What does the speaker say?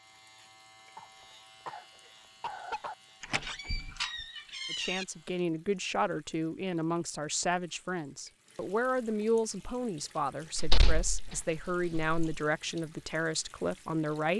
A chance of getting a good shot or two in amongst our savage friends. "But where are the mules and ponies, Father?" said Chris, as they hurried now in the direction of the terraced cliff on their right.